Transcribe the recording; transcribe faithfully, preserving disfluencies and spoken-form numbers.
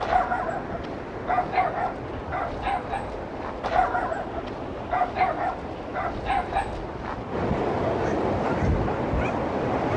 (no speech)